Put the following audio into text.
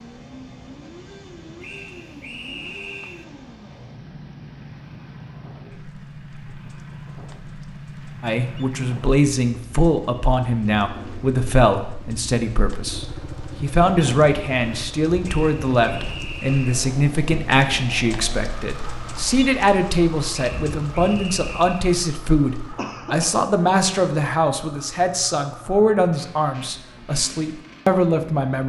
which was blazing full upon him now with a fell and steady purpose. He found his right hand stealing toward the left in the significant action she expected. Seated at a table set with abundance of untasted food, I saw the master of the house with his head sunk forward on his arms, asleep. Never left my memory.